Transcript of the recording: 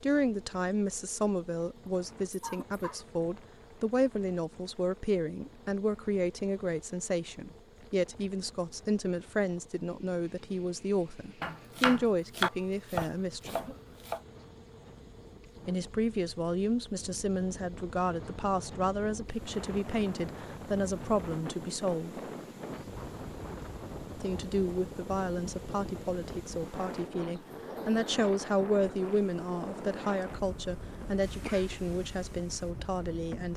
During the time Mrs. Somerville was visiting Abbotsford, the Waverley novels were appearing and were creating a great sensation. Yet even Scott's intimate friends did not know that he was the author. He enjoyed keeping the affair a mystery. In his previous volumes, Mr. Symonds had regarded the past rather as a picture to be painted than as a problem to be solved. Nothing to do with the violence of party politics or party feeling, and that shows how worthy women are of that higher culture and education which has been so tardily and